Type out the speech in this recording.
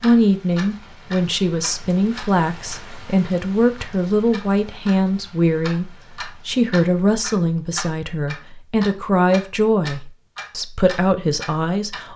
One evening, when she was spinning flax and had worked her little white hands weary, she heard a rustling beside her and a cry of joy. Put out his eyes,